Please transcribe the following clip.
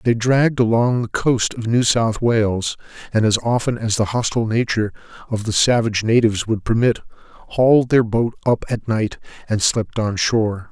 They dragged along the coast of New South Wales, and as often as the hostile nature of the savage natives would permit, hauled their boat up at night and slept on shore.